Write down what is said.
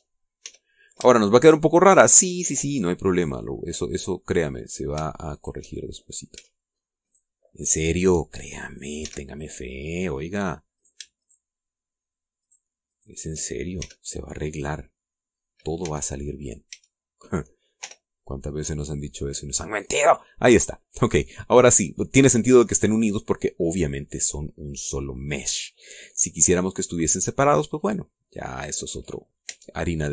Ahora, nos va a quedar un poco rara. Sí, no hay problema. Eso, créame, se va a corregir despuesito. En serio, créame, téngame fe, oiga. Es en serio, se va a arreglar. Todo va a salir bien. ¿Cuántas veces nos han dicho eso y nos han mentido? Ahí está. Ok, ahora sí, tiene sentido que estén unidos porque obviamente son un solo mesh. Si quisiéramos que estuviesen separados, pues bueno, ya eso es otro harina